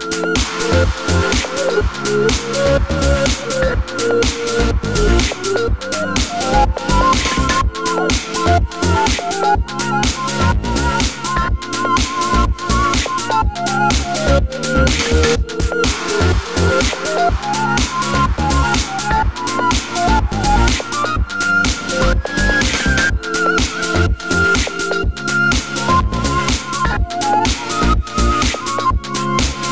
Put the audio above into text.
(no speech)